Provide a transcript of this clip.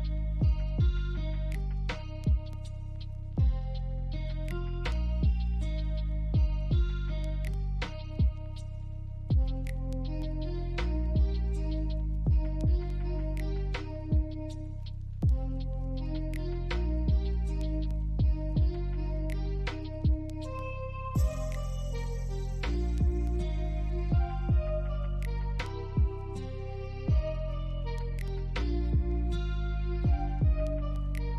(no speech)